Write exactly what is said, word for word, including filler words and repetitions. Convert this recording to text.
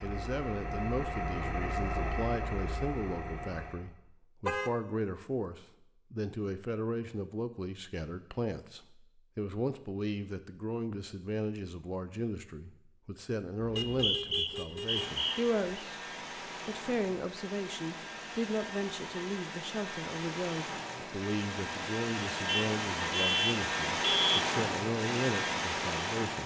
It is evident that most of these reasons apply to a single local factory with far greater force than to a federation of locally scattered plants. It was once believed that the growing disadvantages of large industry would set an early limit to consolidation. Heroes, but fearing observation, did not venture to leave the shelter of the world. Believed that the growing disadvantages of large industry would set an early limit to consolidation.